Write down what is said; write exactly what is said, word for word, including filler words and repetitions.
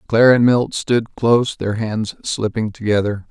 Claire and Milt stood close, their hands slipping together.